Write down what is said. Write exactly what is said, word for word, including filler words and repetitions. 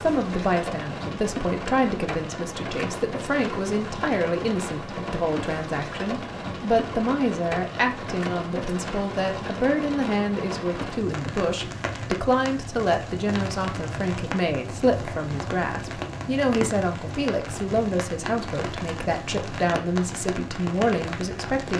Some of the bystanders at this point tried to convince Mister Chase that Frank was entirely innocent of the whole transaction, but the miser, acting on the principle that a bird in the hand is worth two in the bush, declined to let the generous offer Frank had made slip from his grasp. You know, he said Uncle Felix, who loaned us his houseboat to make that trip down the Mississippi to New Orleans, was expecting